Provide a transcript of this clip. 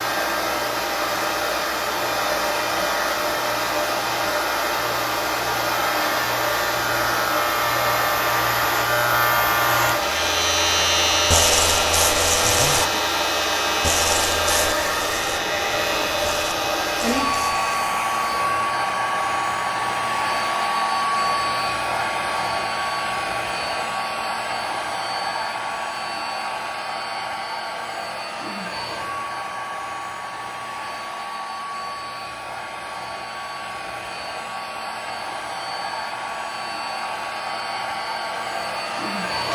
(no speech)